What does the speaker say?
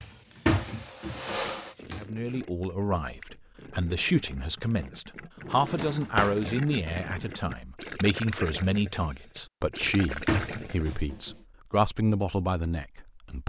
They have nearly all arrived, and the shooting has commenced. Half a dozen arrows in the air at a time, making for as many targets. "But she," he repeats, grasping the bottle by the neck and